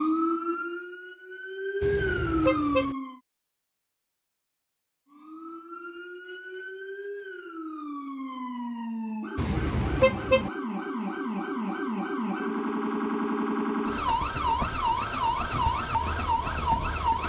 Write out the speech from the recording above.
(no speech)